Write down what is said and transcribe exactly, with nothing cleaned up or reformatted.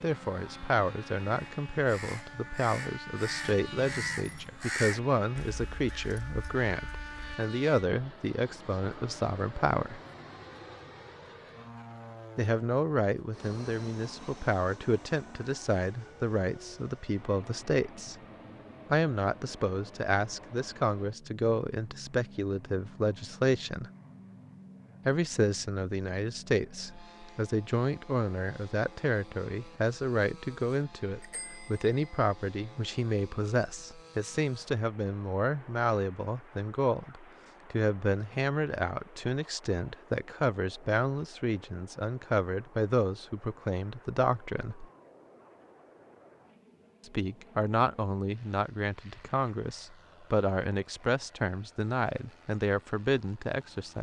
Therefore, its powers are not comparable to the powers of the state legislature, because one is a creature of grant, and the other the exponent of sovereign power. They have no right within their municipal power to attempt to decide the rights of the people of the states. I am not disposed to ask this Congress to go into speculative legislation. Every citizen of the United States, as a joint owner of that territory, has the right to go into it with any property which he may possess. It seems to have been more malleable than gold, to have been hammered out to an extent that covers boundless regions uncovered by those who proclaimed the doctrine. Speak are not only not granted to Congress, but are in express terms denied, and they are forbidden to exercise.